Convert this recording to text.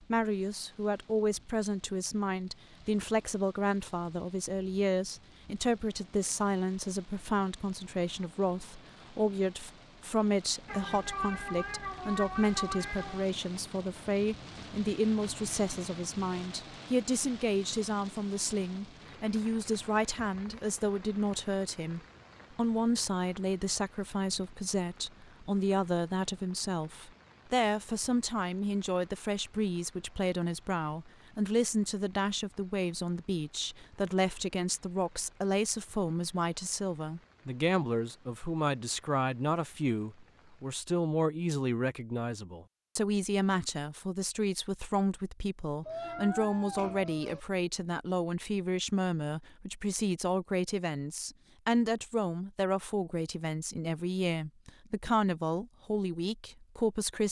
Marius, who had always present to his mind the inflexible grandfather of his early years, interpreted this silence as a profound concentration of wrath, augured from it a hot conflict, and augmented his preparations for the fray in the inmost recesses of his mind. He had disengaged his arm from the sling, and he used his right hand as though it did not hurt him. On one side lay the sacrifice of Cosette, on the other that of himself. There, for some time, he enjoyed the fresh breeze which played on his brow, and listened to the dash of the waves on the beach, that left against the rocks a lace of foam as white as silver. The gamblers, of whom I descried not a few, were still more easily recognizable. So easy a matter, for the streets were thronged with people, and Rome was already a prey to that low and feverish murmur which precedes all great events. And at Rome there are 4 great events in every year: the Carnival, Holy Week, Corpus Christi,